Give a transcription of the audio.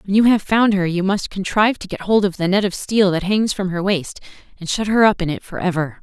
When you have found her, you must contrive to get hold of the net of steel that hangs from her waist, and shut her up in it forever.